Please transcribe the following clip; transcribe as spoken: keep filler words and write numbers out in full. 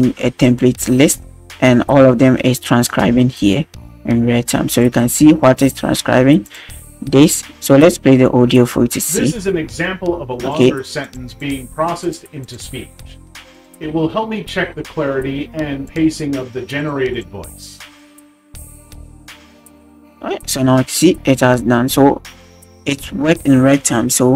a template list, and all of them is transcribing here in real time. So you can see what is transcribing this. So let's play the audio for you to see. This is an example of a longer okay. sentence being processed into speech. It will help me check the clarity and pacing of the generated voice. Alright, so now you see it has done. So it's worked in real time. So